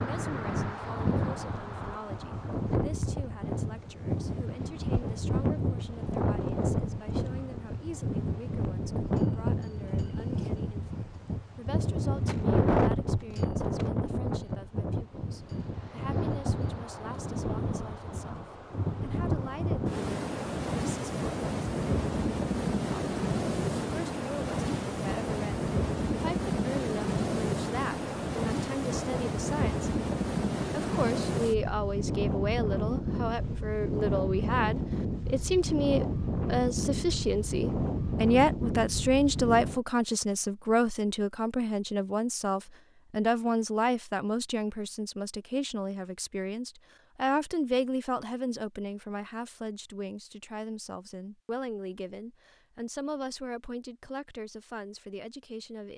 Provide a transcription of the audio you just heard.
Mesmerism followed closely from phrenology, and this too had its lecturers, who entertained the stronger portion of their audiences by showing them how easily the weaker ones could be brought under an uncanny influence. The best result to me of that experience has been the friendship of my pupils, a happiness which must last as long as life itself. And how delighted we were when Mrs. Perkins, the first moralistic book I ever read. If I could earn enough to furnish that, and have time to study the science. Of course, we always gave away a little, however little we had. It seemed to me a sufficiency. And yet, with that strange, delightful consciousness of growth into a comprehension of oneself and of one's life that most young persons must occasionally have experienced, I often vaguely felt heavens opening for my half-fledged wings to try themselves in, willingly given, and some of us were appointed collectors of funds for the education of